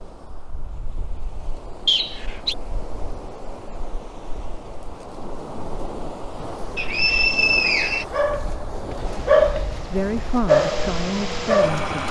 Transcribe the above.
Very fond of trying experiences.